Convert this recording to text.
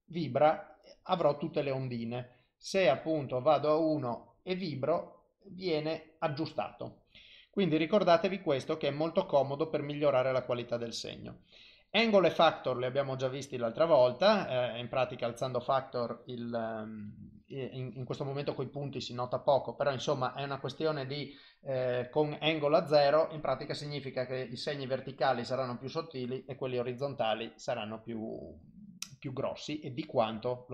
vibra, avrò tutte le ondine. Se appunto vado a 1 e vibro, viene aggiustato. Quindi ricordatevi questo, che è molto comodo per migliorare la qualità del segno. Angle e factor li abbiamo già visti l'altra volta, in pratica alzando factor in questo momento coi punti si nota poco, però insomma è una questione di con angle a 0 in pratica significa che i segni verticali saranno più sottili e quelli orizzontali saranno più grossi, e di quanto